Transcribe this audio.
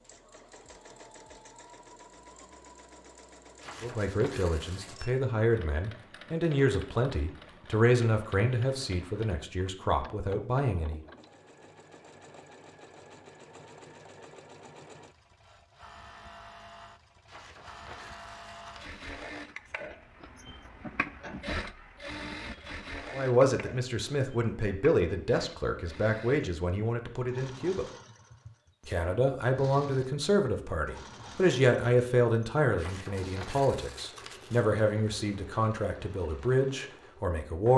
By great diligence to pay the hired men, and in years of plenty, to raise enough grain to have seed for the next year's crop without buying any. Why was it that Mr. Smith wouldn't pay Billy, the desk clerk, his back wages when he wanted to put it into Cuba? Canada, I belong to the Conservative Party, but as yet I have failed entirely in Canadian politics, never having received a contract to build a bridge or make a war.